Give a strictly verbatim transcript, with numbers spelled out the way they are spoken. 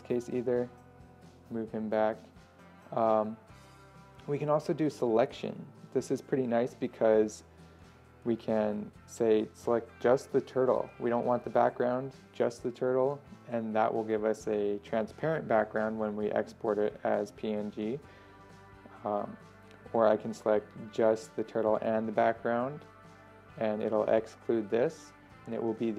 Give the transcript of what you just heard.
case either. Move him back. Um, we can also do selection. This is pretty nice because we can say select just the turtle. We don't want the background, just the turtle, and that will give us a transparent background when we export it as P N G. Um, or I can select just the turtle and the background, and it'll exclude this, and it will be